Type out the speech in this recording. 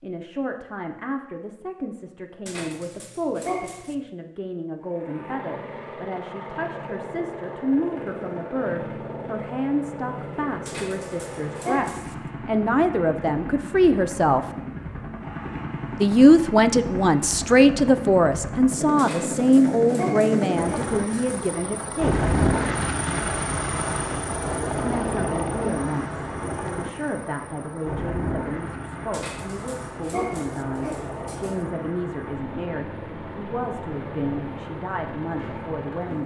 In a short time after, the second sister came in with the full expectation of gaining a golden feather, but as she touched her sister to move her from the bird, her hand stuck fast to her sister's breast, and neither of them could free herself. The youth went at once straight to the forest and saw the same old gray man to whom he had given his cake. That by the way James Ebenezer spoke, and the words for Whitman's eyes. James Ebenezer isn't married. He was to have been. She died a month before the wedding